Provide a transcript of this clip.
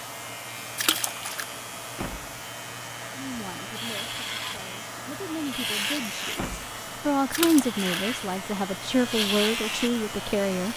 For all kinds of neighbors like to have a cheerful word or two with the carrier.